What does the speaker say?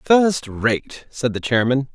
"First rate," said the chairman.